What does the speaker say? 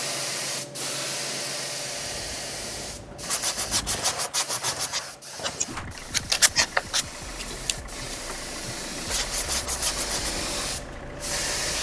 (no speech)